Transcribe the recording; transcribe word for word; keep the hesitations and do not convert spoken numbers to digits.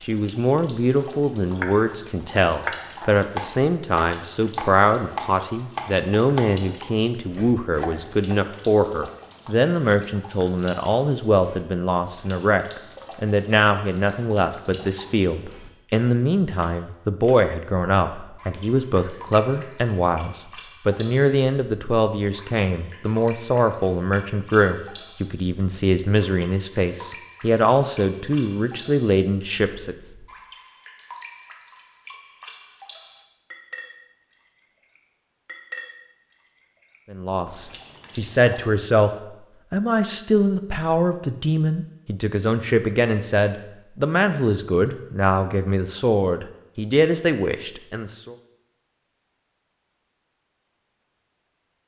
She was more beautiful than words can tell, but at the same time so proud and haughty that no man who came to woo her was good enough for her. Then the merchant told him that all his wealth had been lost in a wreck, and that now he had nothing left but this field. In the meantime, the boy had grown up, and he was both clever and wise. But the nearer the end of the twelve years came, the more sorrowful the merchant grew. You could even see his misery in his face. He had also two richly laden ships at sea. Been lost. She said to herself, "Am I still in the power of the demon?" He took his own ship again and said, "The mantle is good, now give me the sword." He did as they wished, and the sword